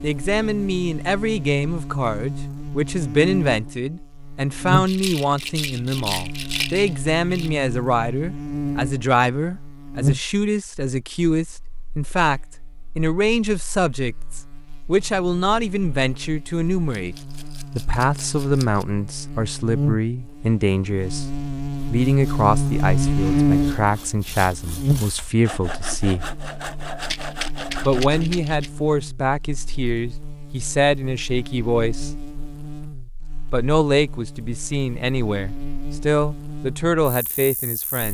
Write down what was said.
Examine me in every game of cards which has been invented, and found me wanting in them all. They examined me as a rider, as a driver, as a shootist, as a cueist, in fact, in a range of subjects which I will not even venture to enumerate. The paths of the mountains are slippery and dangerous, leading across the ice fields by cracks and chasms most fearful to see. But when he had forced back his tears, he said in a shaky voice, but no lake was to be seen anywhere. Still, the turtle had faith in his friend.